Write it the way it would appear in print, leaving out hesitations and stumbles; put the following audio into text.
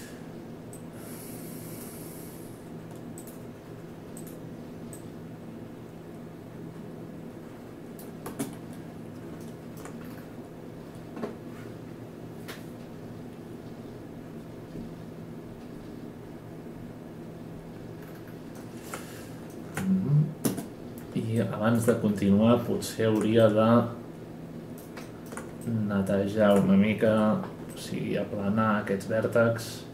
I abans de continuar potser hauria de netejar una mica, o sigui, aplanar aquests vèrtexs